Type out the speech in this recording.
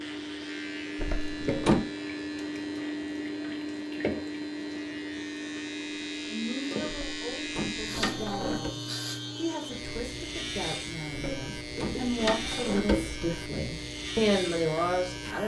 And walks a little stiffly. And Money Laws.